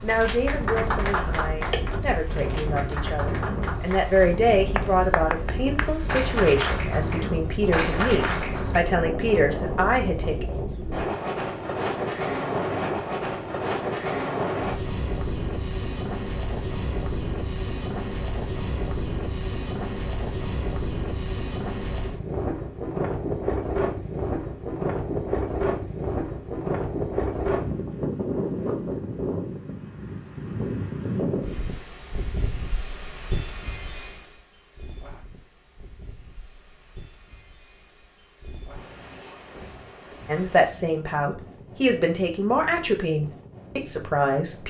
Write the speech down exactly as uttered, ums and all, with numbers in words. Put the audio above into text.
Now David Wilson and I never greatly loved each other, and that very day he brought about a painful situation as between Peters and me, by telling Peters that I had taken that same pout. He has been taking more atropine. Great surprise.